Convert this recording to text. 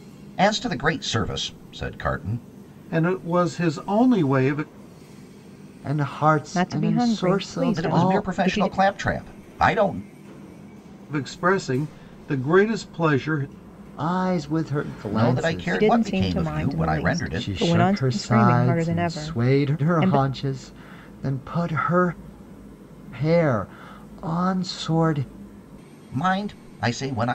"As to the great service," said Carton. "And it was his only way of... and heart's and source of... that it was mere professional claptrap. I don't... expressing the greatest pleasure... eyes with her glances. Know that I cared what became of you when I rendered it." She shook her sides and swayed her haunches, then put her hair on sword. "Mind, I say when